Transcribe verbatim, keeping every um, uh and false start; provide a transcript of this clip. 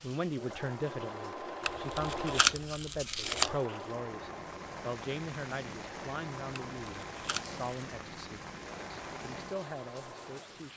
When Wendy returned diffidently, she found Peter sitting on the bedpost, crowing gloriously, while Jane in her nightie was flying round the room in solemn ecstasy. But he still had all his first two